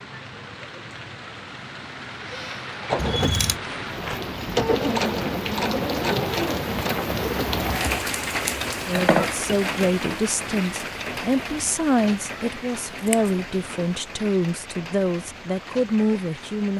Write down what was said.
It was so great a distance, and besides, it was very different tones to those that could move a human